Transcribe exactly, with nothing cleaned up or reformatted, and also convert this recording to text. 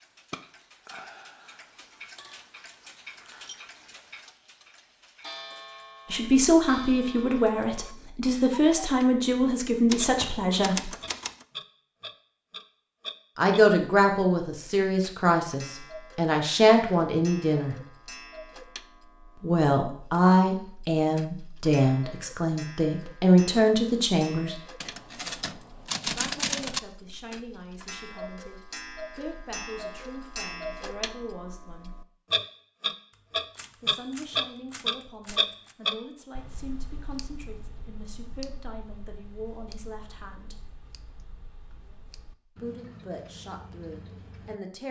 I should be so happy if you would wear it. It is the first time a jewel has given me such pleasure. I go to grapple with a serious crisis, and I shan't want any dinner. Well, I am damned, exclaimed Dick, and returned to the chambers. Grandmother looked up with shining eyes as she commented, "Dirk Bettel's a true friend, if there ever was one." The sun was shining full upon them, and all its light seemed to be concentrated in the superb diamond that he wore on his left hand. Booted butt shot through, and the